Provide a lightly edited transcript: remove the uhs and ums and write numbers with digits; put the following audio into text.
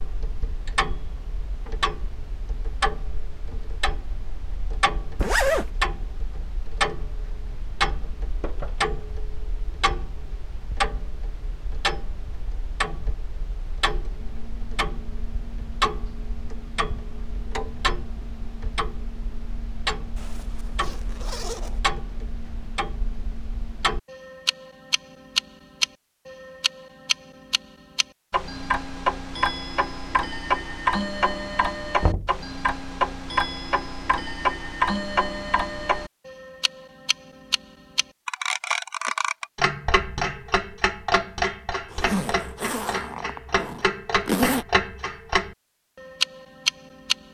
(no speech)